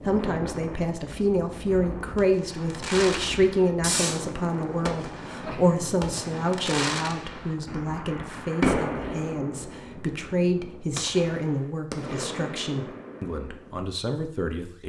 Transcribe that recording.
Sometimes they passed a female fury crazed with drink, shrieking anathemas upon the world, or some slouching lout whose blackened face and hands betrayed his share in the work of destruction. England, on December 30th,